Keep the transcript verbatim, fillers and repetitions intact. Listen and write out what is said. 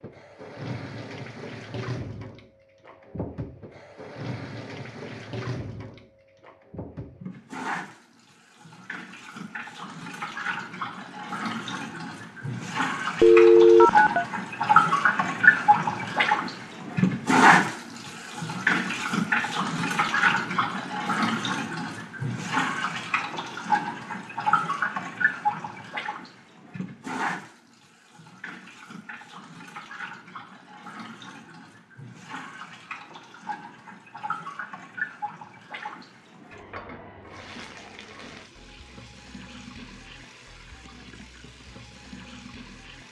(no speech)